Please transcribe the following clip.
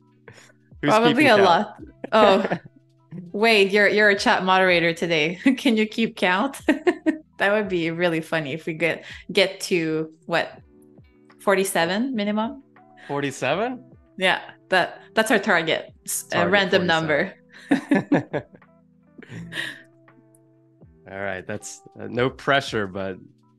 Probably a lot. Oh, Wade, you're a chat moderator today. Can you keep count? That would be really funny if we get to what, 47 minimum? 47? Yeah, that's our target. A random 47. Number. All right, that's no pressure, but